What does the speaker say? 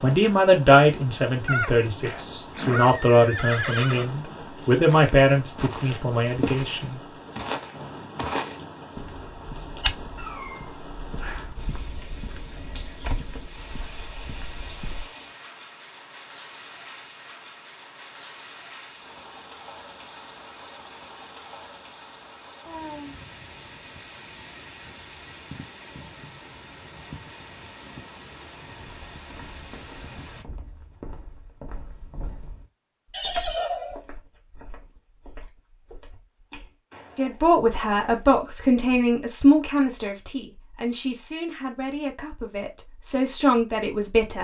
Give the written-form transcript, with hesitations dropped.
My dear mother died in 1736, soon after our return from England. With her my parents took me for my education. She had brought with her a box containing a small canister of tea, and she soon had ready a cup of it, so strong that it was bitter.